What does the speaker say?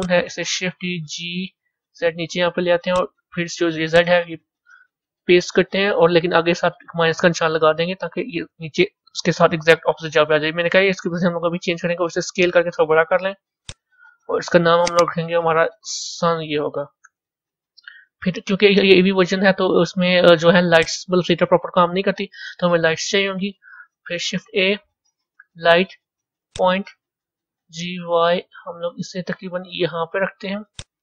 है इसे शिफ्ट जी जेड नीचे यहाँ पे ले आते हैं और फिर जो जेड है ये पेस्ट करते हैं और लेकिन आगे साथ माइनस का निशान लगा देंगे ताकि ये नीचे उसके साथ एग्जैक्ट ऑपोजिट जगह पे आ जाए। मैंने कहा इसकी वजह से हम लोग अभी चेंज करेंगे, उसे स्केल करके थोड़ा बड़ा कर लें और इसका नाम हम लोग रखेंगे हमारा सन ये होगा। फिर क्योंकि ये एवी वर्जन है तो उसमें जो है लाइट्स बल्ब हीटर प्रॉपर काम नहीं करती तो हमें लाइट्स चाहिए होंगी। फिर शिफ्ट ए लाइट पॉइंट जी वाई हम लोग इसे तकरीबन यहाँ पे रखते हैं